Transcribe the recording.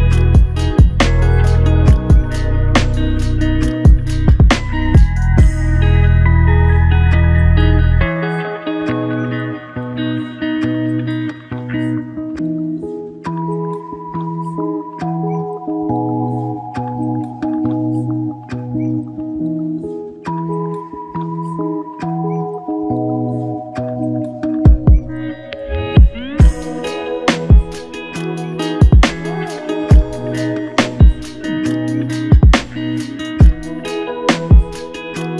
(no speech)